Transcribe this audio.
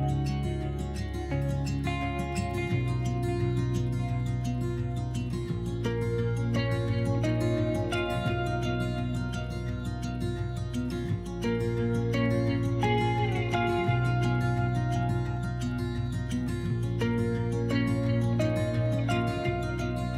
(no speech)